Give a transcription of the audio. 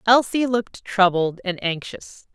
Elsie looked troubled and anxious.